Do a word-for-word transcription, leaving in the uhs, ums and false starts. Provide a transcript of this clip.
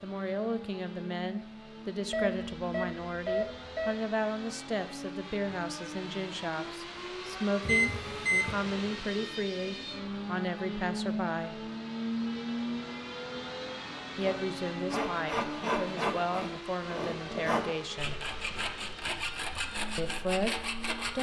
The more ill-looking of the men, the discreditable minority, hung about on the steps of the beer houses and gin shops, smoking and commenting pretty freely on every passerby. He had resumed his pipe and put his well in the form of an interrogation. They fled.